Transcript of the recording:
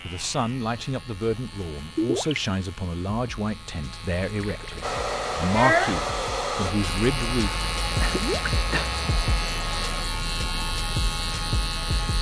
with the sun lighting up the verdant lawn, also shines upon a large white tent there erected, a marquee from whose ribbed roof